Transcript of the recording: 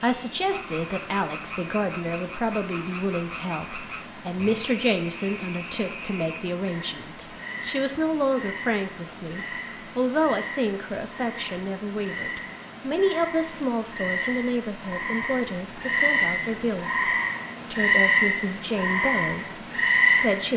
I suggested that Alex, the gardener, would probably be willing to help, and Mr. Jamieson undertook to make the arrangement. She was no longer frank with me, although I think her affection never wavered. Many of the small stores in the neighborhood employed her to send out their bills. Third, as Mrs. Jane Barrows said, she